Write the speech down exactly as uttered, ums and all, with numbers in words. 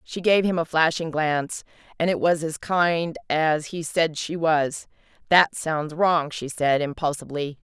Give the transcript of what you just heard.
She gave him a flashing glance, and it was as kind as he said she was. "That sounds wrong," she said impulsively.